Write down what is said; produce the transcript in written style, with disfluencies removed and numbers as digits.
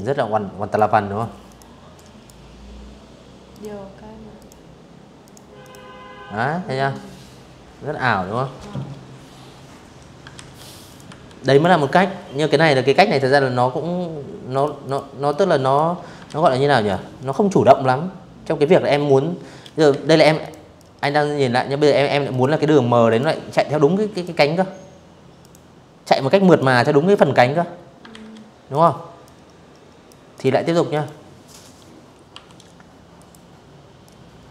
Rất là Wonderland đúng không? Nhiều cái mà. Đấy, thấy chưa? Rất ảo đúng không? Đấy mới là một cách. Nhưng cái này là cái cách này thật ra là nó cũng nó tức là nó gọi là như nào nhỉ? Nó không chủ động lắm trong cái việc là em muốn. Giờ đây là anh đang nhìn lại, nhưng bây giờ em lại muốn là cái đường mờ đấy nó lại chạy theo đúng cái cánh cơ, chạy một cách mượt mà theo đúng cái phần cánh cơ, đúng không? Thì lại tiếp tục nhá.